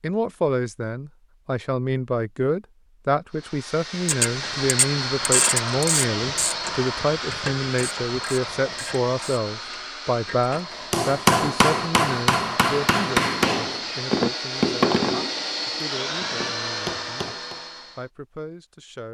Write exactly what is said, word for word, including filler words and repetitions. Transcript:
In what follows, then, I shall mean by good that which we certainly know to be a means of approaching more nearly to the type of human nature which we have set before ourselves. By bad, that which we certainly know to be a hindrance in approaching the evil. I propose to show